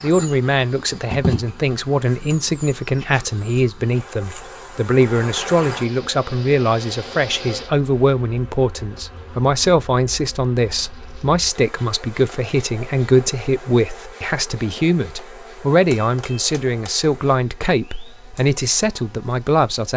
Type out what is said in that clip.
The ordinary man looks at the heavens and thinks what an insignificant atom he is beneath them. The believer in astrology looks up and realises afresh his overwhelming importance. For myself, I insist on this. My stick must be good for hitting and good to hit with. It has to be humoured. Already I am considering a silk-lined cape, and it is settled that my gloves are to